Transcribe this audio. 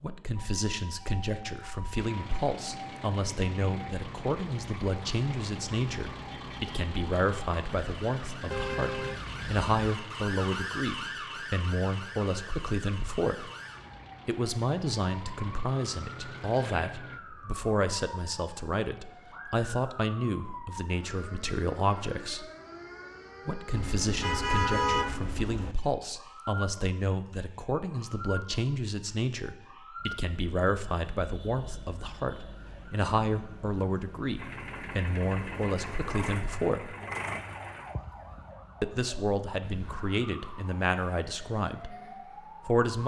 What can physicians conjecture from feeling the pulse, unless they know that according as the blood changes its nature, it can be rarefied by the warmth of the heart in a higher or lower degree, and more or less quickly than before? It was my design to comprise in it all that, before I set myself to write it, I thought I knew of the nature of material objects. What can physicians conjecture from feeling the pulse, unless they know that according as the blood changes its nature, it can be rarefied by the warmth of the heart in a higher or lower degree, and more or less quickly than before? That this world had been created in the manner I described, for it is